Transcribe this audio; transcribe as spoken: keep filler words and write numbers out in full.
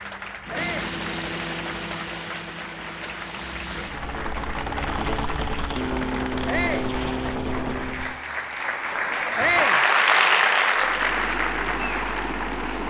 (no speech)